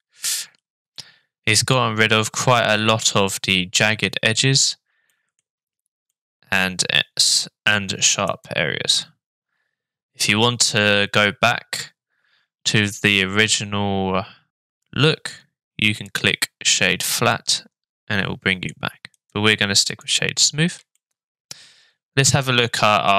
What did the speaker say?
It's gotten rid of quite a lot of the jagged edges and sharp areas. If you want to go back to the original look, you can click Shade Flat and it will bring you back. But we're going to stick with Shade Smooth. Let's have a look at